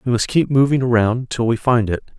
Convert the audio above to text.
We must keep moving around till we find it.